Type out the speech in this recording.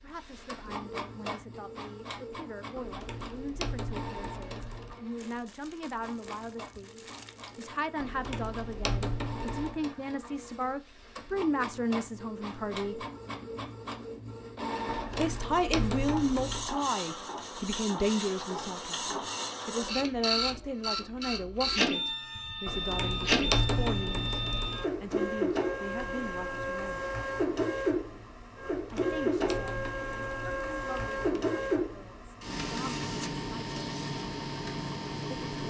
Perhaps I should have ironed it when I set off the repeater boiler. He was indifferent to appearances, and he was now jumping about in the wildest glee. He tied the unhappy dog up again, and do you think Nana ceased to bark? Bring Master and Mrs. home from the party. This time it will not tie. He became dangerously sarcastic. It was then that I rushed in like a tornado, wasn't it? Mr. Darling was scorning himself, and indeed, they had been like a tornado. I think, she said, it's perfectly lovely.